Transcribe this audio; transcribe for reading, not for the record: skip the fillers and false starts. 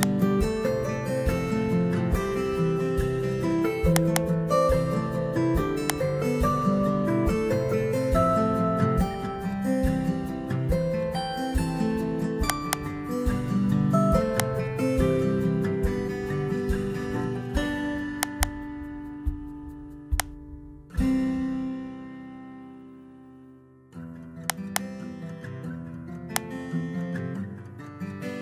(no speech)